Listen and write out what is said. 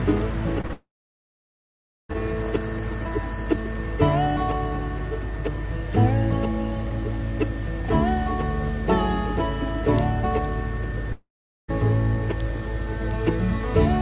(no speech)